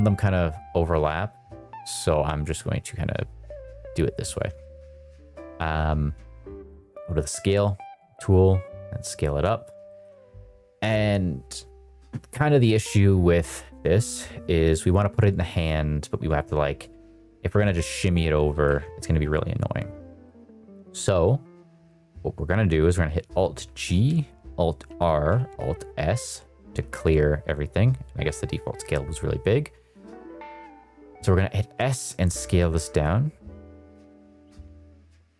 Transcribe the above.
them kind of overlap, so I'm just going to kind of do it this way. Go to the scale tool and scale it up. And kind of the issue with this is we want to put it in the hand, but we have to, like, if we're going to just shimmy it over, it's going to be really annoying. So what we're going to do is we're going to hit Alt-G, Alt-R, Alt-S to clear everything. I guess the default scale was really big. So we're going to hit S and scale this down.